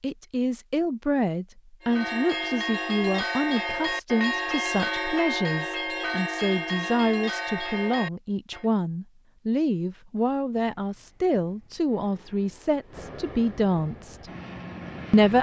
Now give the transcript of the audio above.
It is ill bred, and looks as if you were unaccustomed to such pleasures, and so desirous to prolong each one. Leave while there are still 2 or 3 sets to be danced. Never